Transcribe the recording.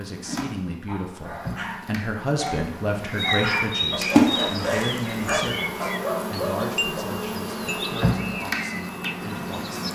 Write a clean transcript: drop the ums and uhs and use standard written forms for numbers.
was exceedingly beautiful, and her husband left her great riches and very many servants and large possessions, herds and oxen and flocks.